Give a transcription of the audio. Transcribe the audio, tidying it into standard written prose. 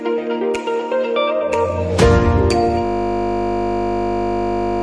(no speech)